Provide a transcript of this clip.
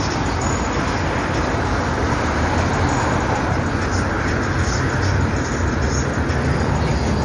(no speech)